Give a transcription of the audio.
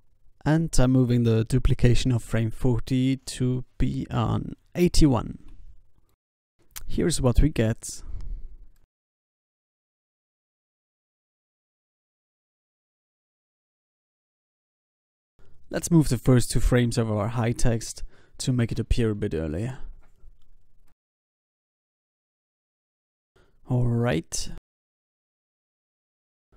And I'm moving the duplication of frame 40 to be on 81. Here's what we get. Let's move the first 2 frames of our high text to make it appear a bit earlier. Alright.